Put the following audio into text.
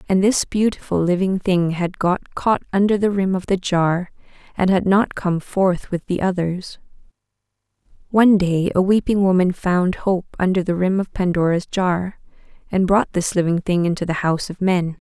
And this beautiful living thing had got caught under the rim of the jar, and had not come forth with the others. One day a weeping woman found hope under the rim of Pandora's jar, and brought this living thing into the house of men.